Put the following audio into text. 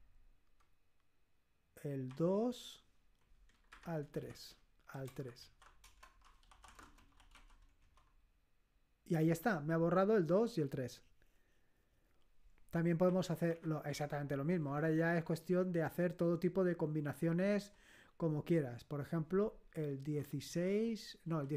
el 2 al 3, Y ahí está, me ha borrado el 2 y el 3. También podemos hacer exactamente lo mismo. Ahora ya es cuestión de hacer todo tipo de combinaciones como quieras. Por ejemplo, el 16, no, el